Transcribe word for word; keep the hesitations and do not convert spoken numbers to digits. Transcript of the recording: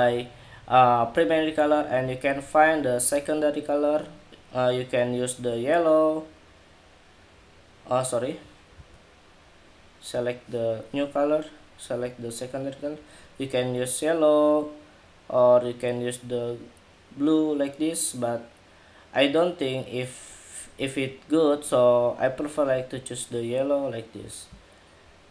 uh, primary color, and you can find the secondary color. Uh, you can use the yellow. Oh sorry. Select the new color. Select the secondary color. You can use yellow, or you can use the blue like this, but I don't think if if it good, so I prefer like to choose the yellow like this.